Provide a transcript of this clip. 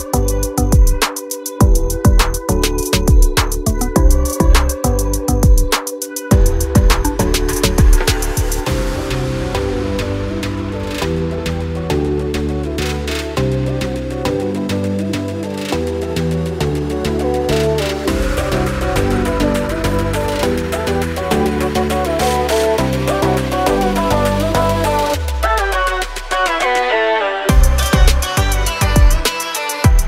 (no speech)